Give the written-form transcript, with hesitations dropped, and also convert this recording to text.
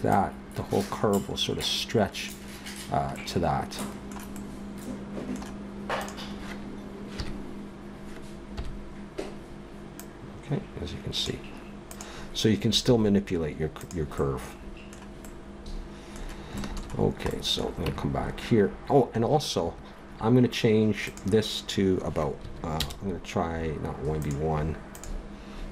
that, the whole curve will sort of stretch to that. Okay, as you can see. So you can still manipulate your curve. Okay, so I'm going to come back here. Oh, and also I'm going to change this to about, I'm going to try not 1B1.